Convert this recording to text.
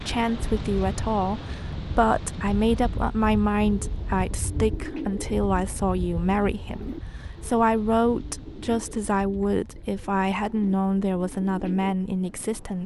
chance with you at all, but I made up my mind I'd stick until I saw you marry him. So I wrote just as I would if I hadn't known there was another man in existence.